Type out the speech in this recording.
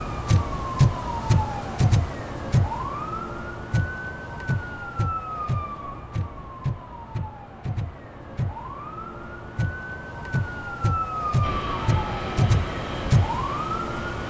(no speech)